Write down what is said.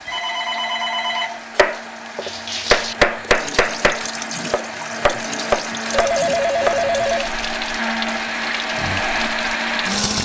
(no speech)